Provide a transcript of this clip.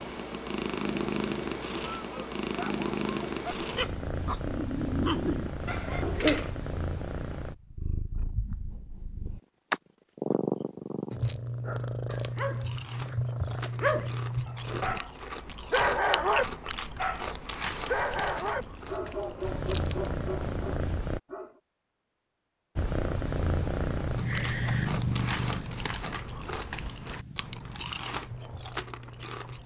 (no speech)